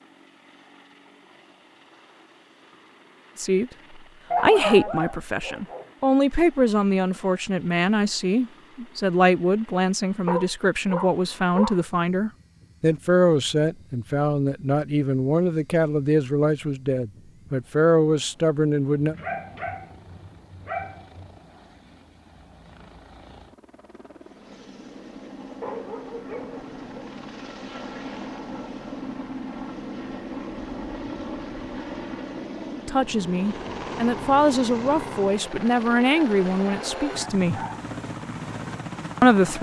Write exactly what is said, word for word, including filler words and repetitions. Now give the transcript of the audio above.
See? I hate my profession. Only papers on the unfortunate man, I see, said Lightwood, glancing from the description of what was found to the finder. Then Pharaoh sent and found that not even one of the cattle of the Israelites was dead. But Pharaoh was stubborn and would not... touches me, and that Father's is a rough voice, but never an angry one when it speaks to me. One of the three